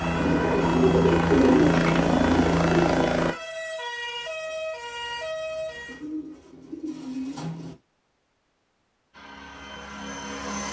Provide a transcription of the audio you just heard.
(no speech)